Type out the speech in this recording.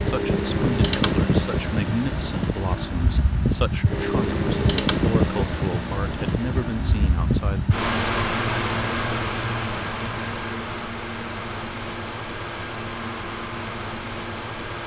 Such splendid colours, such magnificent blossoms, such triumphs of floricultural art had never been seen outside.